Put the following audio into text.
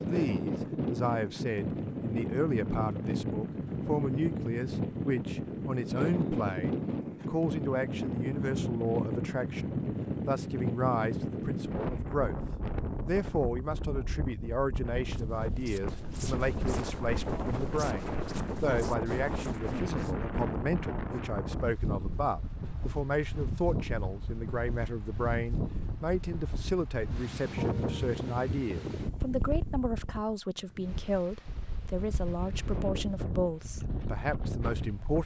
These, as I have said in the earlier part of this book, form a nucleus which, on its own plane, calls into action the universal law of attraction, thus giving rise to the principle of growth. Therefore we must not attribute the origination of ideas to molecular displacement in the brain, though by the reaction of the physical upon the mental, which I have spoken of above, the formation of thought channels in the grey matter of the brain may tend to facilitate the reception of certain ideas. From the great number of cows which have been killed, there is a large proportion of bulls. Perhaps the most important